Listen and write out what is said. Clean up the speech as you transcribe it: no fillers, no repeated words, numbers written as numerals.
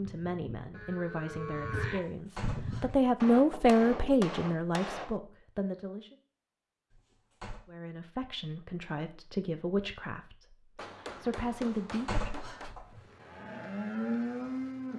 to many men in revising their experience that they have no fairer page in their life's book than the delicious wherein affection contrived to give a witchcraft, surpassing the deep